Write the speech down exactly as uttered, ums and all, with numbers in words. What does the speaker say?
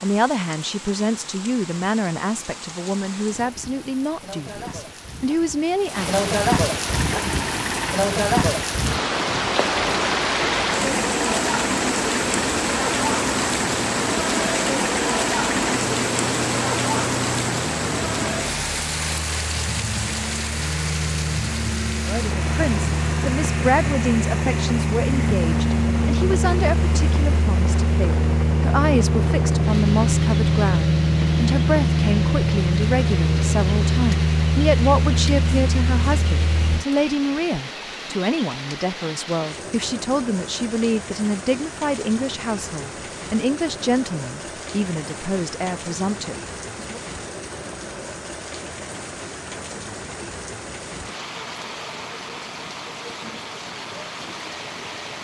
On the other hand, she presents to you the manner and aspect of a woman who is absolutely not dubious, and who is merely the prince that Miss Bradwardine's affections were engaged, and he was under a particular promise to play with her. Her eyes were fixed upon the moss-covered ground, and her breath came quickly and irregularly several times. And yet what would she appear to her husband, to Lady Maria, to anyone in the decorous world, if she told them that she believed that in a dignified English household, an English gentleman, even a deposed heir presumptive,